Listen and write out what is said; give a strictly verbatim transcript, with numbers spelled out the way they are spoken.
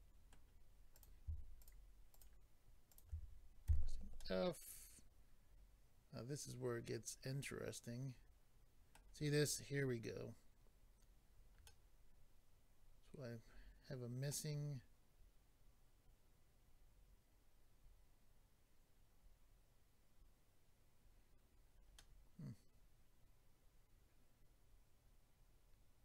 F. Now this is where it gets interesting. See this? Here we go. So I have a missing hmm.